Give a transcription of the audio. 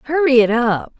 Hurry it up!